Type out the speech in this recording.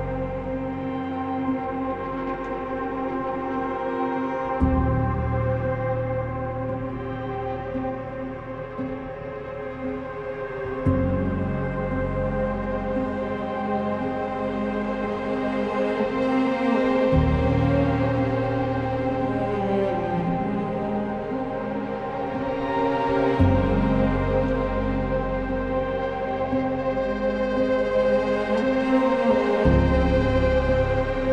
(no speech)